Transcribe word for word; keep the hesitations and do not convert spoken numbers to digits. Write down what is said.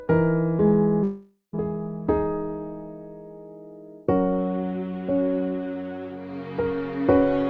(no speech)